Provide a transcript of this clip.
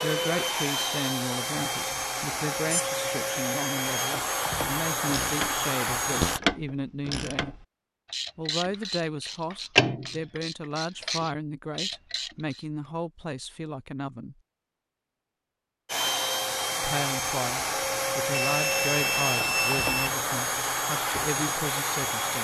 There are great trees standing all about it, with their branches stretching along the river and making a deep shade of them even at noonday. Although the day was hot, there burnt a large fire in the grate, making the whole place feel like an oven. Pale and quiet, with her large grey eyes observing everything, up to every present circumstance.